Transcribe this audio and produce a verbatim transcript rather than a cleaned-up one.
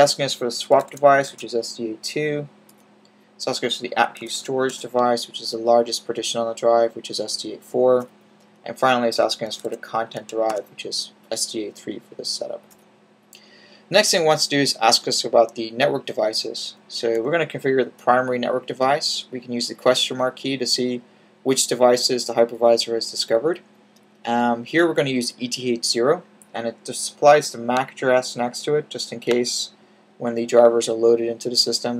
asking us for the swap device, which is S D A two. It's asking us for the AppQueue storage device, which is the largest partition on the drive, which is S D A four. And finally, it's asking us for the content drive, which is S D A three for this setup. Next thing it wants to do is ask us about the network devices. So we're going to configure the primary network device. We can use the question mark key to see which devices the hypervisor has discovered. Um, here we're going to use E T H zero, and it just supplies the M A C address next to it, just in case when the drivers are loaded into the system